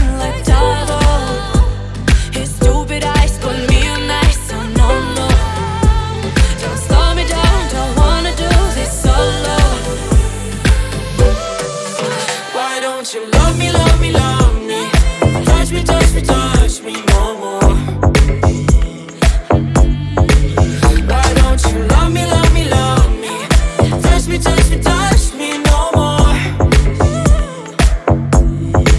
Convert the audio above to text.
(no speech)